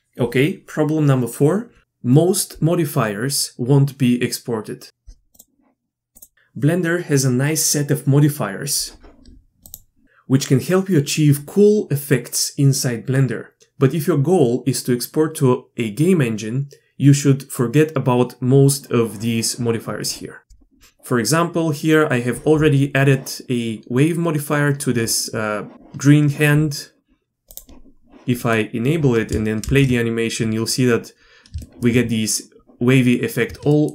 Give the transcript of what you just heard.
Okay, problem number 4. Most modifiers won't be exported. Blender has a nice set of modifiers which can help you achieve cool effects inside Blender. But if your goal is to export to a game engine, you should forget about most of these modifiers here. For example, here I have already added a wave modifier to this green hand. If I enable it and then play the animation, you'll see that we get these wavy effect all